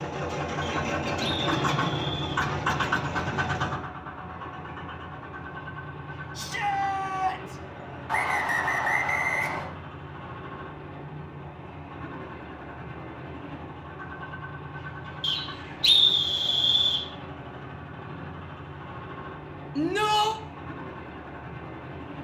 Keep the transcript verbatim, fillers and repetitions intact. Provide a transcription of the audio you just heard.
No!